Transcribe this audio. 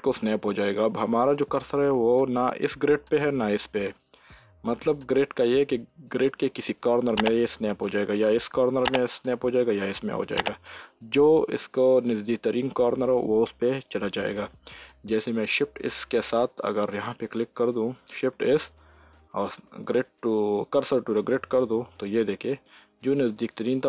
को स्नैप हो जाएगा। अब हमारा जो कर्सर है वो ना इस ग्रिड पे है ना इस पे है, मतलब ग्रिड का ये है कि ग्रिड के किसी कॉर्नर में ये स्नैप हो जाएगा, या इस कॉर्नर में स्नैप हो जाएगा या इसमें हो जाएगा। जो इसको नज़दीक तरीन कॉर्नर हो वो उस पर चला जाएगा। जैसे मैं शिफ्ट इस के साथ अगर यहाँ पे क्लिक कर दूँ, शिफ्ट इस और grid to cursor to grid कर दूँ, तो ये देखिए जो नज़दीक तरीन था